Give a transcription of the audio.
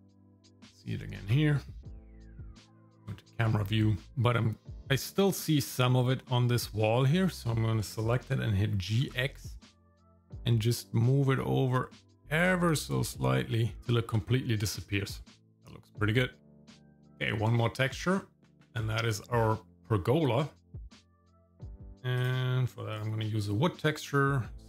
See it again here. Go to camera view, but I still see some of it on this wall here. So I'm going to select it and hit GX and just move it over ever so slightly till it completely disappears. That looks pretty good. Okay, one more texture, and that is our pergola. And for that, I'm going to use a wood texture.